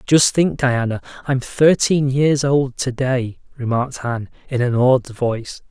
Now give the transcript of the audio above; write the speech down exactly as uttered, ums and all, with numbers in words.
"Just think, Diana, I'm thirteen years old today," remarked Han in an awed voice.